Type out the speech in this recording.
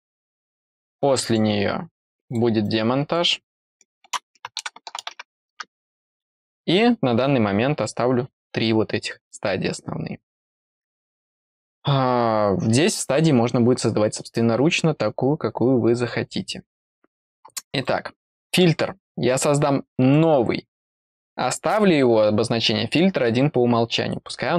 После нее будет демонтаж. И на данный момент оставлю 3 вот этих стадии основные. Здесь в стадии можно будет создавать собственноручно такую, какую вы захотите. Итак, фильтр. Я создам новый. Оставлю его обозначение фильтр 1 по умолчанию. Пускай он